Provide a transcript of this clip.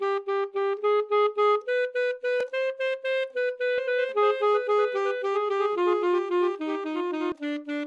(no speech)